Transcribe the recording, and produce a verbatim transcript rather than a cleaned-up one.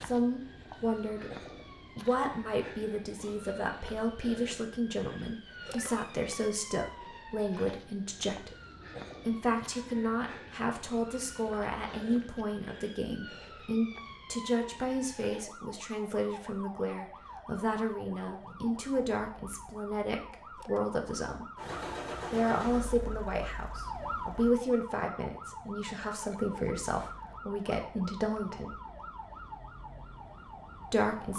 Some wondered what might be the disease of that pale, peevish-looking gentleman who sat there so still, languid, and dejected. In fact, he could not have told the score at any point of the game, and to judge by his face was translated from the glare of that arena into a dark and splenetic world of his own. They are all asleep in the White House. I'll be with you in five minutes, and you shall have something for yourself when we get into Dollington. Dark and